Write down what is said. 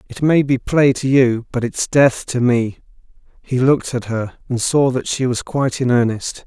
It may be play to you, but it's death to me." He looked at her and saw that she was quite in earnest.